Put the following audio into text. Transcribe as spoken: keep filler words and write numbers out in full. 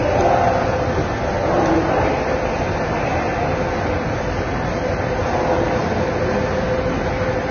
(no speech)